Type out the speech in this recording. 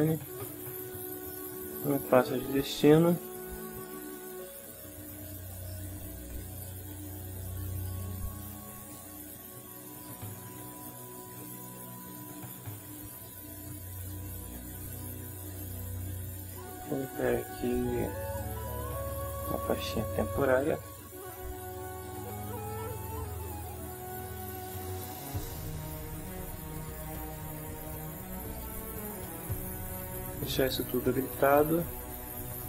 Na praça de destino. Vou ver aqui uma faixinha temporária. Deixar isso tudo habilitado.